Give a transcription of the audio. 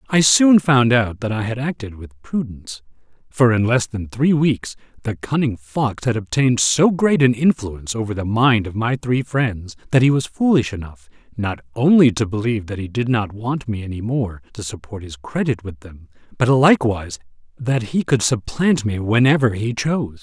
I soon found out that I had acted with prudence, for in less than 3 weeks the cunning fox had obtained so great an influence over the mind of my 3 friends that he was foolish enough not only to believe that he did not want me any more to support his credit with them, but likewise that he could supplant me whenever he chose.